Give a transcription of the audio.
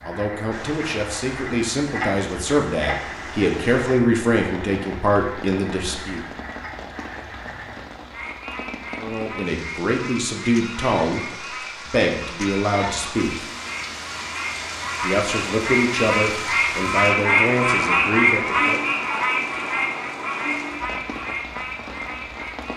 Although Count Timashev secretly sympathized with Servadac, he had carefully refrained from taking part in the dispute. In a greatly subdued tone, begged to be allowed to speak. The officers looked at each other and by their glances agreed that the